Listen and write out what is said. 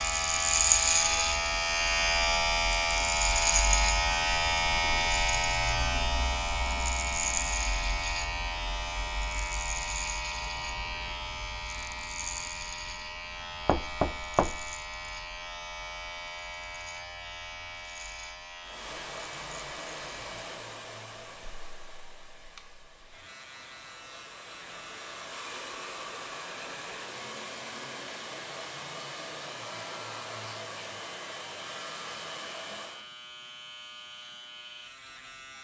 (no speech)